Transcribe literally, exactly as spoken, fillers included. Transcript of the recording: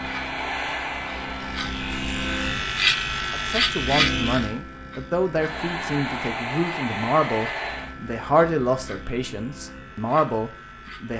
Access to one's money, though their feet seemed to take root in the marble, they hardly lost their patience.